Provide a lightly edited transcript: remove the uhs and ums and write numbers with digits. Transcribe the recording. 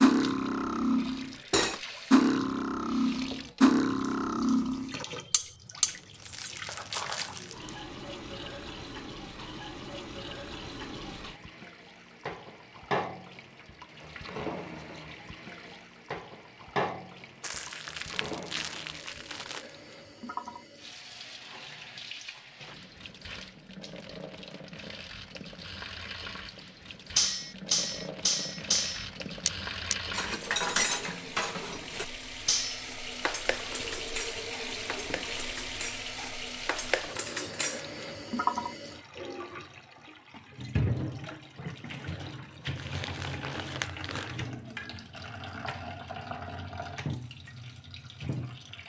(no speech)